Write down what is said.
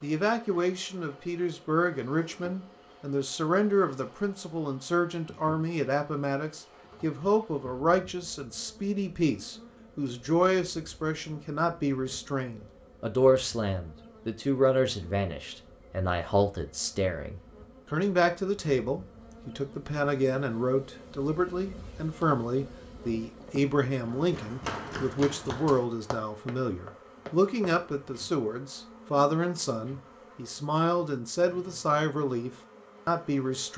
The evacuation of Petersburg and Richmond and the surrender of the principal insurgent army at Appomattox give hope of a righteous and speedy peace whose joyous expression cannot be restrained. A door slammed, the two runners had vanished, and I halted, staring. Turning back to the table, he took the pen again and wrote deliberately and firmly the Abraham Lincoln with which the world is now familiar. Looking up at the Sewards, father and son, he smiled and said with a sigh of relief, "Not be restrained."